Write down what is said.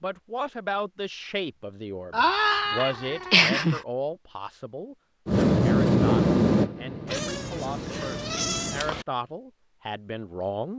But what about the shape of the orbit? Was it, after all, possible that Aristotle and every philosopher since Aristotle had been wrong?